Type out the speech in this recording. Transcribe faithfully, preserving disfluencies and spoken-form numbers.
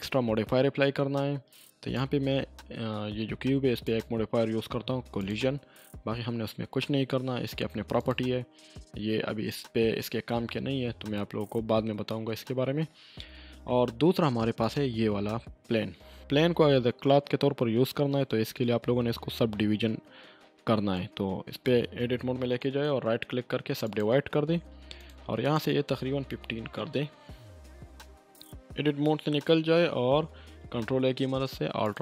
Extra modifier apply करना है। तो यहाँ पे मैं ये जो क्यूब है इस पर एक मॉडिफायर यूज़ करता हूँ, कोलिजन। बाकी हमने उसमें कुछ नहीं करना, इसकी अपनी प्रॉपर्टी है, ये अभी इस पे इसके काम के नहीं है, तो मैं आप लोगों को बाद में बताऊँगा इसके बारे में। और दूसरा हमारे पास है ये वाला प्लेन। प्लेन को अगर क्लॉथ के तौर पर यूज़ करना है तो इसके लिए आप लोगों ने इसको सब डिवीज़न करना है। तो इस पर एडिट मोड में लेके जाए और राइट क्लिक करके सब डिवाइड कर दें और यहाँ से ये तकरीबन फिफ्टीन कर दें। एडिट मोड से निकल जाए और कंट्रोल ए की मदद से ऑल्ट